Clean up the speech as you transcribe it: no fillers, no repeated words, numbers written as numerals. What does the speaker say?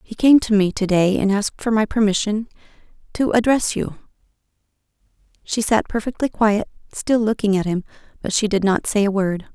He came to me today and asked for my permission to address you." She sat perfectly quiet, still looking at him, but she did not say a word.